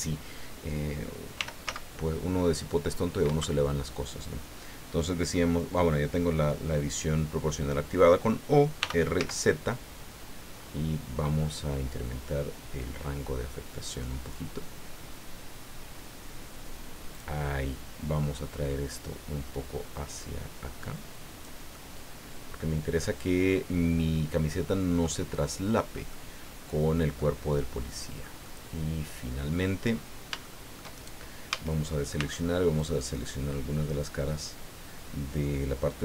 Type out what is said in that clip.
sí, pues uno de cipote es tonto y a uno se le van las cosas, ¿no? Entonces decíamos, bueno, ya tengo la edición proporcional activada con ORZ y vamos a incrementar el rango de afectación un poquito. Ahí vamos a traer esto un poco hacia acá, porque me interesa que mi camiseta no se traslape con el cuerpo del policía. Y finalmente vamos a deseleccionar algunas de las caras de la parte